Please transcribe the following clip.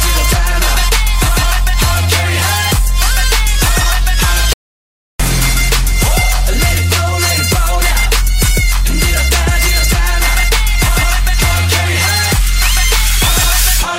(no speech)